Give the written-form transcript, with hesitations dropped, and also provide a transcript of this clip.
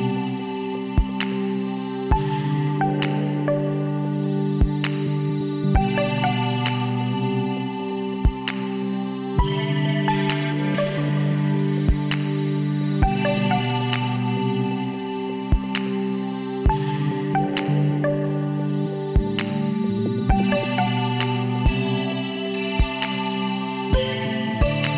(no speech)